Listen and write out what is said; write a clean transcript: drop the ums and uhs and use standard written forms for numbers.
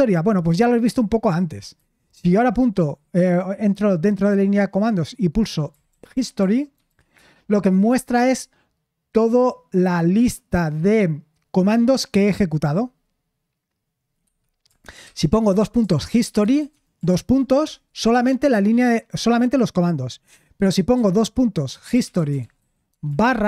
historia? Bueno, pues ya lo he visto un poco antes. Si yo ahora entro dentro de la línea de comandos y pulso History, lo que muestra es toda la lista de comandos que he ejecutado. Si pongo History, solamente la línea solamente los comandos. Pero si pongo History /